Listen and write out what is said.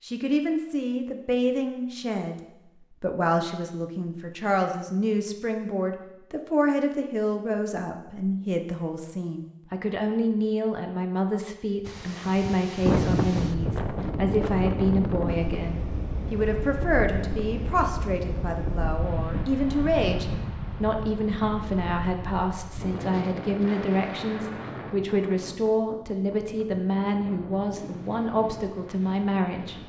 She could even see the bathing shed. But while she was looking for Charles's new springboard, the forehead of the hill rose up and hid the whole scene. I could only kneel at my mother's feet and hide my face on her knees, as if I had been a boy again. He would have preferred her to be prostrated by the blow, or even to rage. Not even half an hour had passed since I had given the directions which would restore to liberty the man who was the one obstacle to my marriage.